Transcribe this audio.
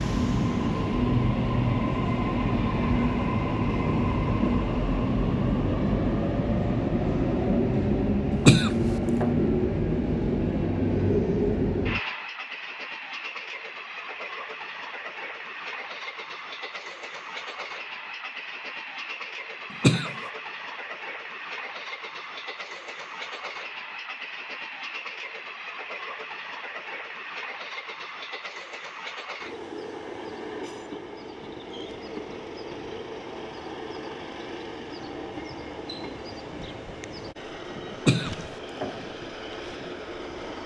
(no speech)